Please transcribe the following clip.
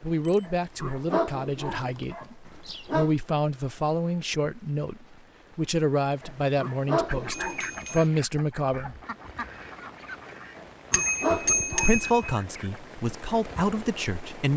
We rode back to her little cottage at Highgate, where we found the following short note, which had arrived by that morning's post, from Mr. Micawber. Prince Volkonsky was called out of the church and